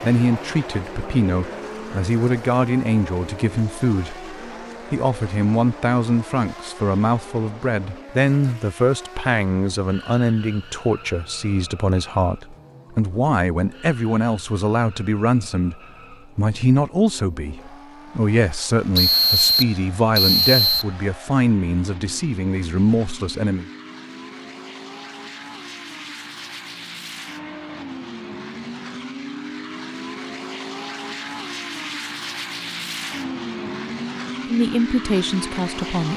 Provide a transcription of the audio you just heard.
Then he entreated Peppino, as he would a guardian angel, to give him food. He offered him 1,000 francs for a mouthful of bread. Then the first pangs of an unending torture seized upon his heart. And why, when everyone else was allowed to be ransomed, might he not also be? Oh yes, certainly, a speedy, violent death would be a fine means of deceiving these remorseless enemies. The imputations cast upon